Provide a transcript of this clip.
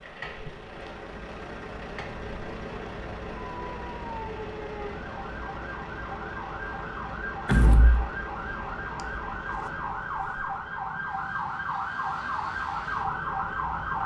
(no speech)